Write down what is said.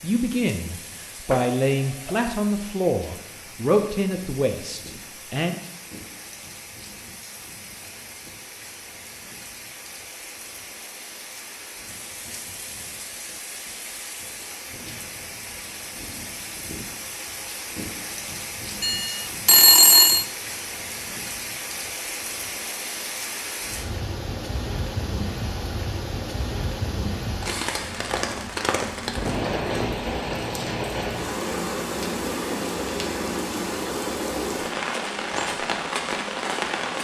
You begin by laying flat on the floor, roped in at the waist, and